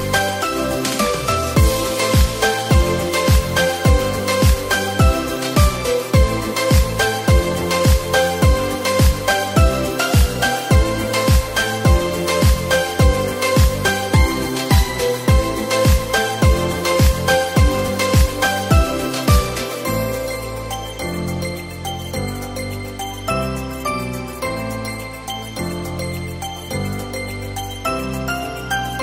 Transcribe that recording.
(no speech)